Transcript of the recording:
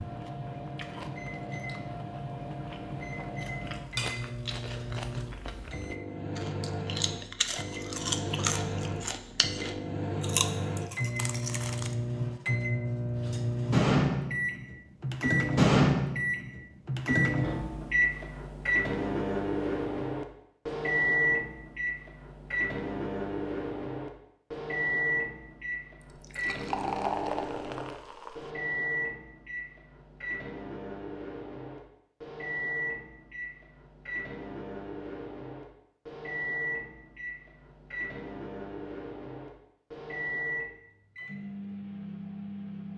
(no speech)